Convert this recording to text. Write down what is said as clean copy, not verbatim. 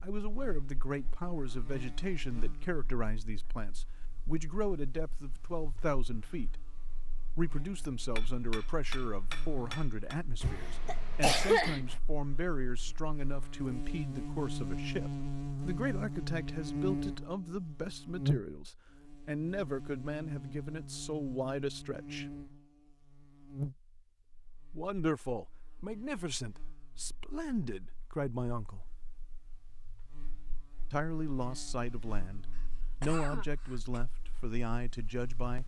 I was aware of the great powers of vegetation that characterize these plants, which grow at a depth of 12,000 feet, reproduce themselves under a pressure of 400 atmospheres, and sometimes form barriers strong enough to impede the course of a ship. The great architect has built it of the best materials, and never could man have given it so wide a stretch. Wonderful! Magnificent! Splendid! Cried my uncle. Entirely lost sight of land. No object was left for the eye to judge by